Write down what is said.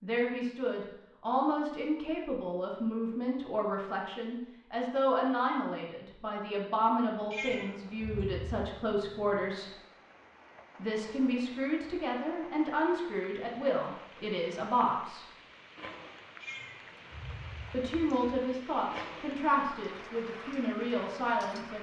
There he stood, almost incapable of movement or reflection, as though annihilated by the abominable things viewed at such close quarters. This can be screwed together and unscrewed at will. It is a box. The tumult of his thoughts contrasted with the funereal silence of